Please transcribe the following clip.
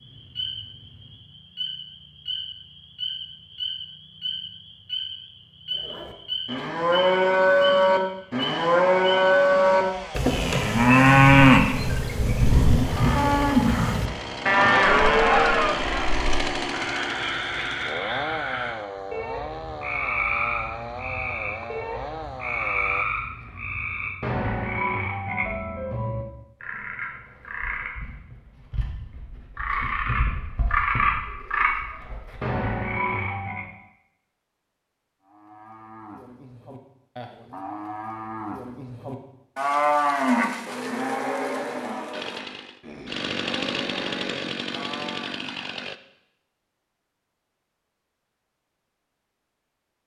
(no speech)